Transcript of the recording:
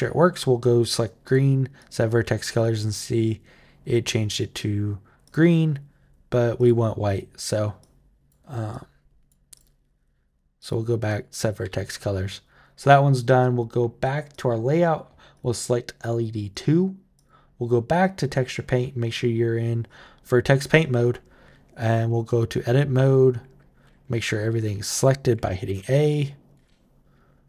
sure it works. We'll go select green, set vertex colors, and see it changed it to green, but we want white. So we'll go back, set vertex colors. So that one's done. We'll go back to our layout. We'll select LED 2. We'll go back to texture paint. Make sure you're in vertex paint mode, and we'll go to edit mode. Make sure everything's selected by hitting A.